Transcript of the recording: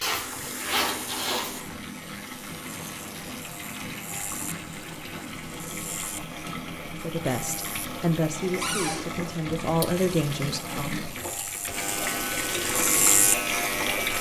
For the best, and thus he was free to contend with all other dangers.